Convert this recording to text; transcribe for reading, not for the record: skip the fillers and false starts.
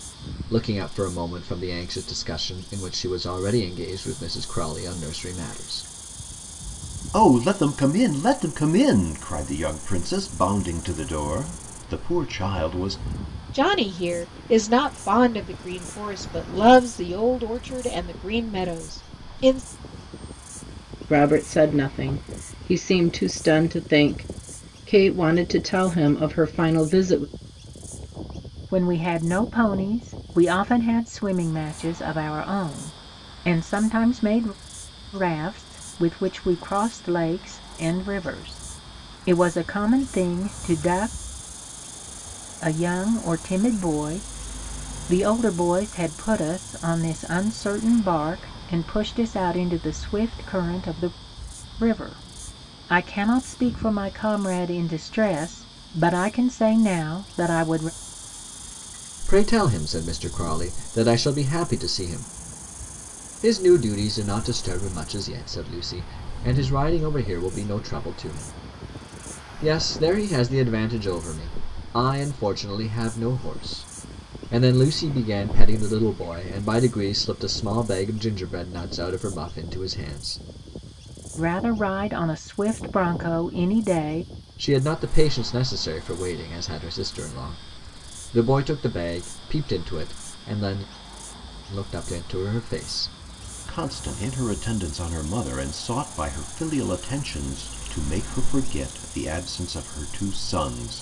looking up for a moment from the anxious discussion in which she was already engaged with Mrs. Crawley on nursery matters. "Oh, let them come in, let them come in!" cried the young princess, bounding to the door. The poor child was... "Johnny here is not fond of the Green Forest, but loves the old orchard and the green meadows. Robert said nothing. He seemed too stunned to think. Kate wanted to tell him of her final visit. "When we had no ponies, we often had swimming matches of our own, and sometimes made rafts with which we crossed lakes and rivers. It was a common thing to duck a young or timid boy. The older boys had put us on this uncertain bark and pushed us out into the swift current of the river. I cannot speak for my comrade in distress, but I can say now that I would..." "Pray tell him," said Mr. Crawley, "that I shall be happy to see him." "His new duties do not disturb him much as yet," said Lucy, "and his riding over here will be no trouble to him. Yes, there he has the advantage over me. I, unfortunately, have no horse." And then Lucy began petting the little boy, and by degrees slipped a small bag of gingerbread nuts out of her muff into his hands. "Rather ride on a swift bronco any day." She had not the patience necessary for waiting, as had her sister-in-law. The boy took the bag, peeped into it, and then looked up into her face. Constant in her attendance on her mother, and sought by her filial attentions to make her forget the absence of her two sons.